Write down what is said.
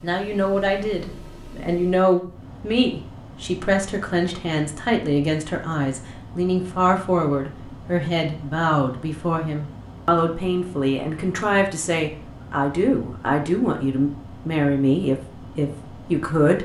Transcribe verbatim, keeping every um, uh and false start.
Now you know what I did. And you know me. She pressed her clenched hands tightly against her eyes, leaning far forward, her head bowed before him. Followed painfully and contrived to say, I do. I do want you to marry me if, if you could.